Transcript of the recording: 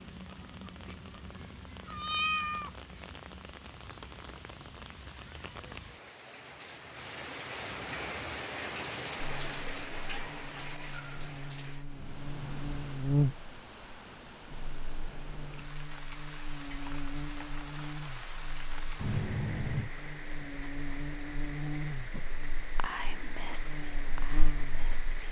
I miss you.